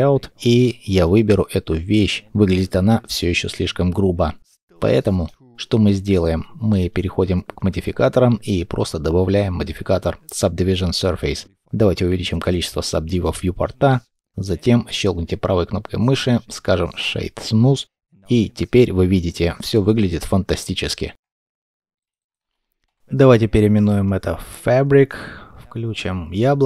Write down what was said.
и я выберу эту вещь. Выглядит она все еще слишком грубо. Поэтому, что мы сделаем? Мы переходим к модификаторам и просто добавляем модификатор Subdivision Surface. Давайте увеличим количество сабдивов viewport. Затем щелкните правой кнопкой мыши, скажем Shade Smooth. И теперь вы видите, все выглядит фантастически. Давайте переименуем это в Fabric. Включим яблоко.